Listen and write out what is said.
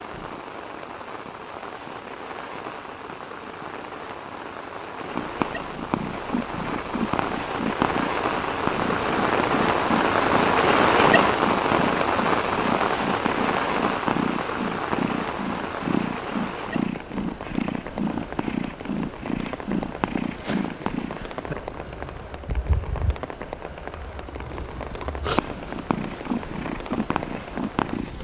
(no speech)